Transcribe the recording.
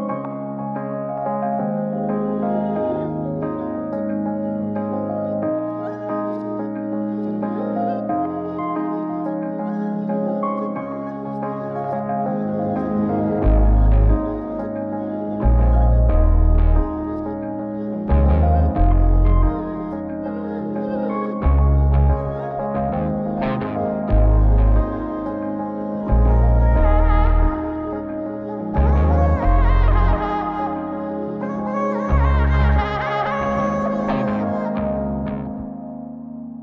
(no speech)